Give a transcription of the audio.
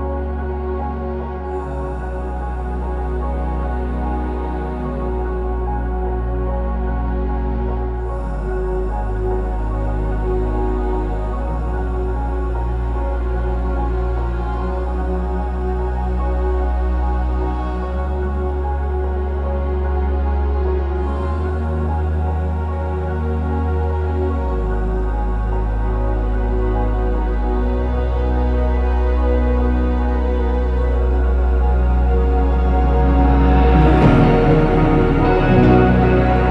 (no speech)